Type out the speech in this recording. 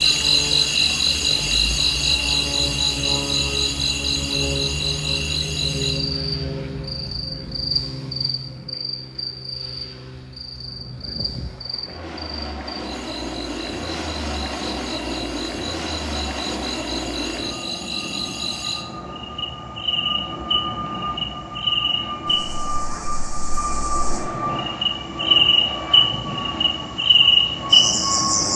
(no speech)